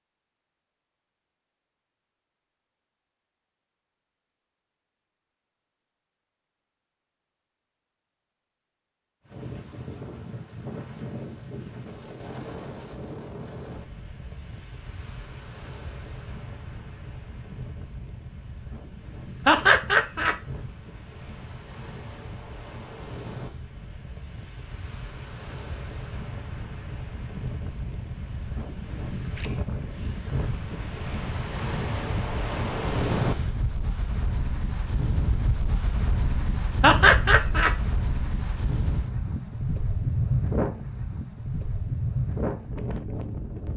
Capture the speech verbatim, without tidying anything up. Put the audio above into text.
(no speech)